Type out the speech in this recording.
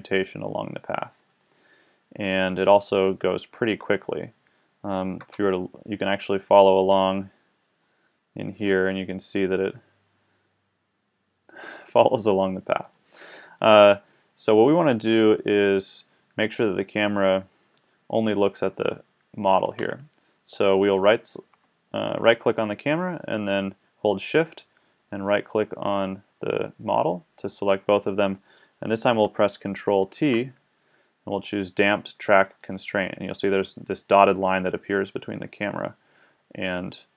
vegetation along the path. And it also goes pretty quickly. If you were to, you can actually follow along in here, and you can see that it follows along the path. So what we want to do is make sure that the camera only looks at the model here. So we'll right click on the camera and then hold Shift and right click on the model to select both of them, and this time we'll press Control T and we'll choose Damped Track Constraint, and you'll see there's this dotted line that appears between the camera and